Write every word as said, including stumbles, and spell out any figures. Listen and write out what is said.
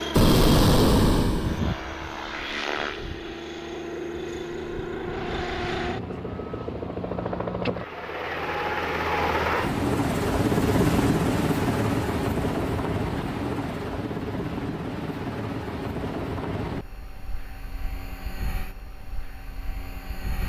(no speech)